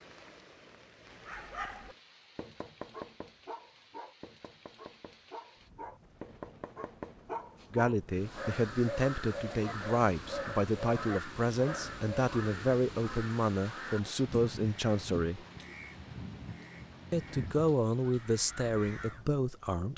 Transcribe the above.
Galite had been tempted to take bribes by the title of presents, and that in a very open manner, from suitors in chancery. To go on with the staring at both arms,